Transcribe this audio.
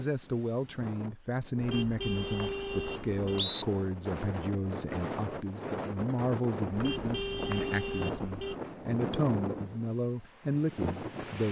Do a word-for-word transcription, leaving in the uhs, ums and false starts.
possessed a well-trained, fascinating mechanism with scales, chords, arpeggios, and octaves that were marvels of neatness and accuracy, and a tone that was mellow and liquid, though